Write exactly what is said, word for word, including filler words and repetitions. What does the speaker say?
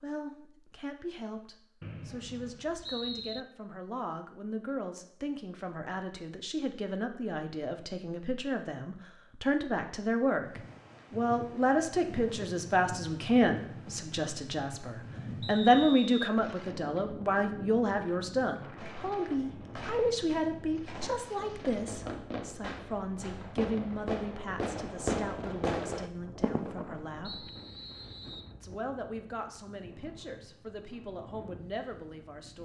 Well, can't be helped. So she was just going to get up from her log when the girls, thinking from her attitude that she had given up the idea of taking a picture of them, turned back to their work. Well, let us take pictures as fast as we can, suggested Jasper. And then when we do come up with Adela, why, you'll have yours done. Polly, I wish we had it be just like this, sighed Phronsie, giving motherly pats to the stout little legs dangling down from her lap. It's well that we've got so many pictures, for the people at home would never believe our story.